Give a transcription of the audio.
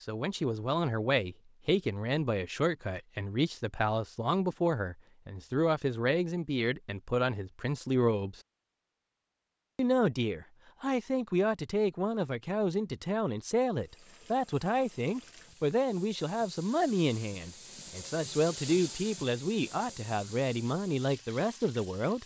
So when she was well on her way, Hacon ran by a shortcut and reached the palace long before her, and threw off his rags and beard and put on his princely robes. "You know, dear, I think we ought to take one of our cows into town and sell it. That's what I think, for then we shall have some money in hand. And such well-to-do people as we ought to have ready money like the rest of the world.